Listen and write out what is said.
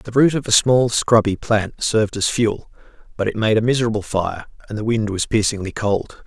The root of a small, scrubby plant served as fuel, but it made a miserable fire, and the wind was piercingly cold.